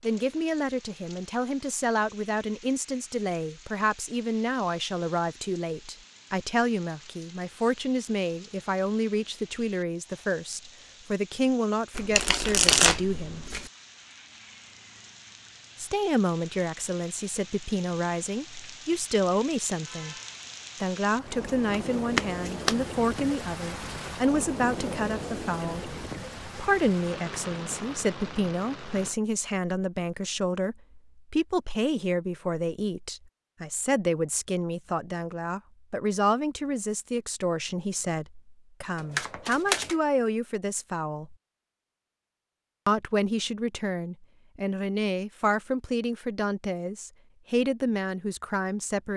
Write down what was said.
Then give me a letter to him and tell him to sell out without an instant's delay. Perhaps even now I shall arrive too late. I tell you, Marquis, my fortune is made if I only reach the Tuileries the first, for the king will not forget the service I do him." "Stay a moment, Your Excellency," said Peppino, rising. "You still owe me something." Danglars took the knife in one hand and the fork in the other, and was about to cut up the fowl. "Pardon me, Excellency," said Peppino, placing his hand on the banker's shoulder. "People pay here before they eat." "I said they would skin me," thought Danglars, but resolving to resist the extortion, he said, "Come, how much do I owe you for this fowl?" Not when he should return, and René, far from pleading for Dantès, hated the man whose crime separated